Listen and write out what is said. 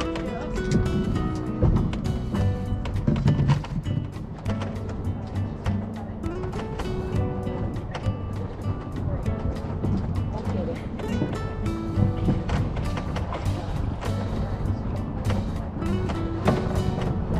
(no speech)